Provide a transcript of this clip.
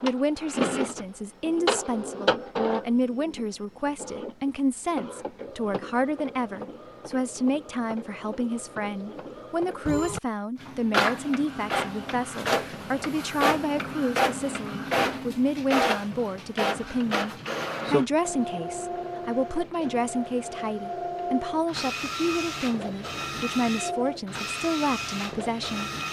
Midwinter's assistance is indispensable, and Midwinter is requested and consents to work harder than ever so as to make time for helping his friend. When the crew is found, the merits and defects of the vessel are to be tried by a cruise to Sicily, with Midwinter on board to give his opinion. My dressing case. I will put my dressing case tidy and polish up the few little things in it which my misfortunes have still left in my possession.